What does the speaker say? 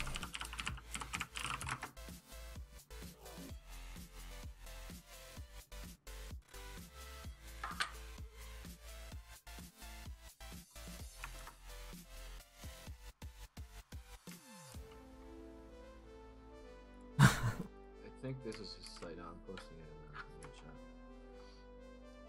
I think this is his site. I'm posting it in the chat.